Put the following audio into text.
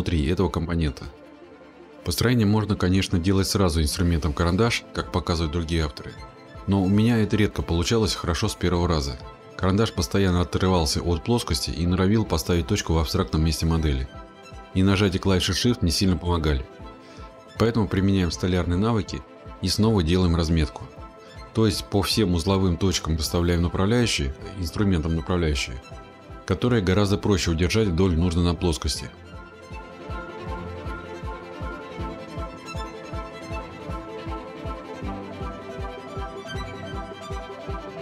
внутри этого компонента. Построение можно, конечно, делать сразу инструментом карандаш, как показывают другие авторы. Но у меня это редко получалось хорошо с первого раза. Карандаш постоянно отрывался от плоскости и норовил поставить точку в абстрактном месте модели. И нажатие клавиши Shift не сильно помогали. Поэтому применяем столярные навыки и снова делаем разметку. То есть по всем узловым точкам доставляем направляющие, инструментом направляющие, которые гораздо проще удержать вдоль нужной нам плоскости.